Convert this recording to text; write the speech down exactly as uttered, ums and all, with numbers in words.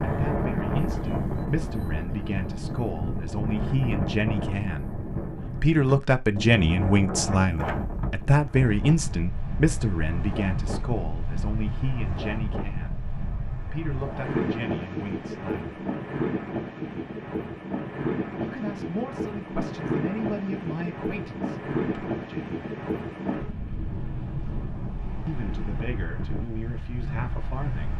At that very instant, Mister Wren began to scold as only he and Jenny can. Peter looked up at Jenny and winked slyly. At that very instant, Mister Wren began to scold as only he and Jenny can. Peter looked up at Jenny and winked slyly. You can ask more silly questions than anybody of my acquaintance, retorted Jenny. Even to the beggar to whom you refused half a farthing.